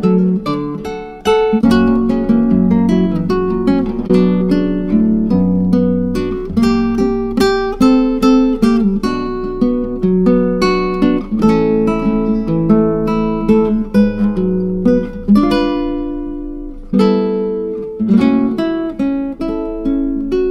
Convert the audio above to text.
(no speech)